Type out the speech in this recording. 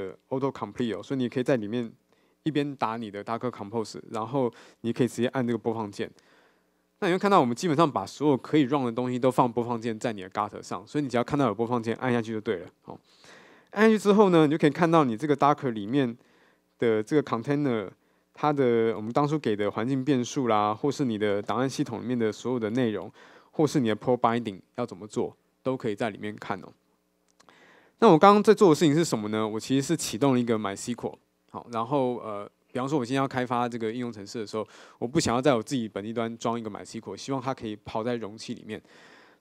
auto complete 哦，所以你可以在里面一边打你的 Docker Compose， 然后你可以直接按这个播放键。那你会看到我们基本上把所有可以 run 的东西都放播放键在你的 Gutter 上，所以你只要看到有播放键按下去就对了。哦，按下去之后呢，你就可以看到你这个 Docker 里面的这个 container。 它的我们当初给的环境变数啦，或是你的档案系统里面的所有的内容，或是你的 pro binding 要怎么做，都可以在里面看哦。那我刚刚在做的事情是什么呢？我其实是启动了一个 MySQL， 好，然后比方说我今天要开发这个应用程式的时候，我不想要在我自己本地端装一个 MySQL， 希望它可以跑在容器里面。